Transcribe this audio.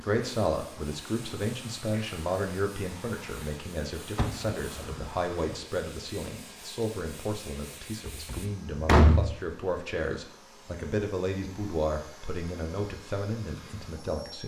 Great Sala, with its groups of ancient Spanish and modern European furniture making as if different centers under the high white spread of the ceiling, silver and porcelain of the Pisa was gleamed among a cluster of dwarf chairs, like a bit of a lady's boudoir, putting in a note of feminine and intimate delicacy.